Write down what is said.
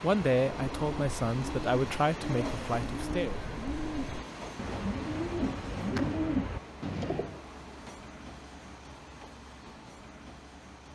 One day I told my sons that I would try to make a flight of stairs.